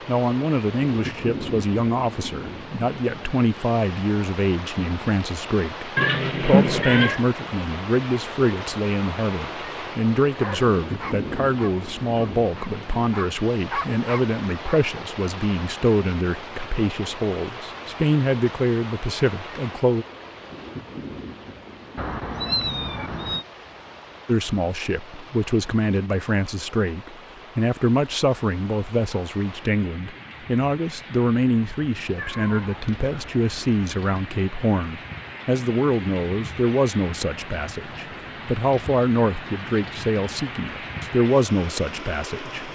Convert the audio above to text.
Now, on one of the English ships was a young officer, not yet 25 years of age, named Francis Drake. 12 Spanish merchantmen rigged his frigates lay in the harbor, and Drake observed that cargo of small bulk but ponderous weight, and evidently precious, was being stowed in their capacious holds. Spain had declared the Pacific a closed. Their small ship, which was commanded by Francis Drake, and after much suffering both vessels reached England. In August, the remaining 3 ships entered the tempestuous seas around Cape Horn. As the world knows, there was no such passage. But how far north did Drake sail seeking it? There was no such passage.